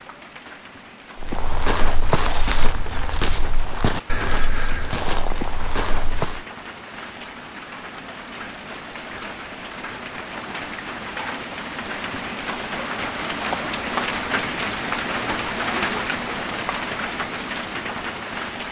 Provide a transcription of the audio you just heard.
(no speech)